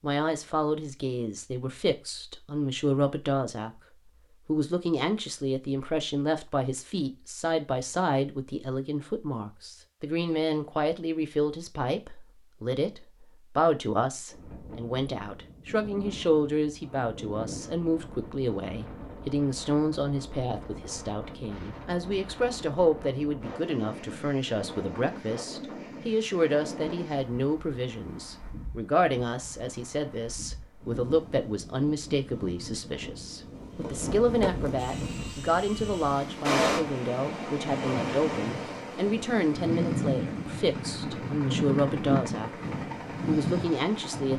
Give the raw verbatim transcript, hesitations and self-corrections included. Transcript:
My eyes followed his gaze. They were fixed on Monsieur Robert Darzac, who was looking anxiously at the impression left by his feet side by side with the elegant footmarks. The Green Man quietly refilled his pipe, lit it, bowed to us, and went out. Shrugging his shoulders, he bowed to us and moved quickly away, hitting the stones on his path with his stout cane. As we expressed a hope that he would be good enough to furnish us with a breakfast, he assured us that he had no provisions, regarding us, as he said this, with a look that was unmistakably suspicious. With the skill of an acrobat, he got into the lodge by an upper window, which had been left open, and returned ten minutes later, fixed on Monsieur Robert Darzac, who was looking anxiously at